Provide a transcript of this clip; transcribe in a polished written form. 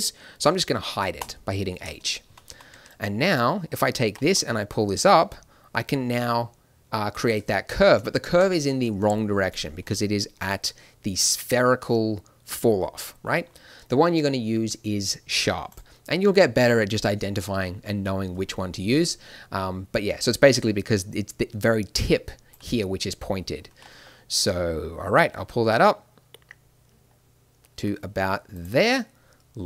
So I'm just going to hide it by hitting H. And now, if I take this and I pull this up, I can now create that curve. But the curve is in the wrong direction because it is at the spherical fall off, right? The one you're going to use is sharp. And you'll get better at just identifying and knowing which one to use. But yeah, so it's basically because it's the very tip here which is pointed. So, all right, I'll pull that up to about there.